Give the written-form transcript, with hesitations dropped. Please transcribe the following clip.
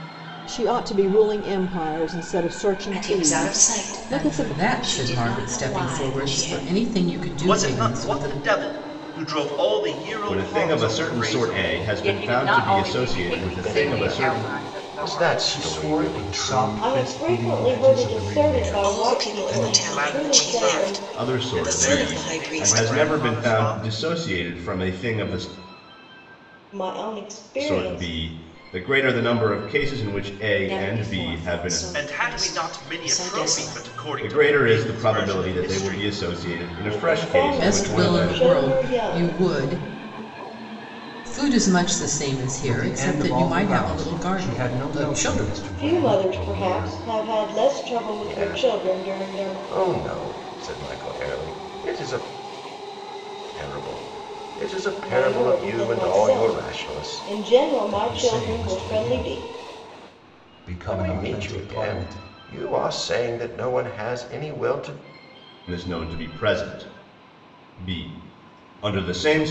She ought to be ruling empires instead of searching thieves. Out of sight. Look at the... That should Margaret stepping forward for anything you could do. Was it not what the devil who drove all the year-old... When a thing of a certain sort A has been found to be associated with a thing of a certain... What's that story with Trump? I was frequently voted conservative by all the people in the town which he loved. Other sort of A, and has never been found dissociated from a thing of the my own experience. Sort of B. The greater the number of cases in which A and B have been... And had we not many a trophy, but according the greater is the probability that they will be associated in a fresh case. Best will in the world, you would. Food is much the same as here, except that you might have a little garden. The children. Few mothers, perhaps, have had less trouble with their children during their... Oh no, said Michael airily. It is a parable. It is a parable of you and all your rationalists. In general, my children were friendly deep. Becoming a meet you again, you are saying that no one has any will to... ...is known to be present. B. Under the same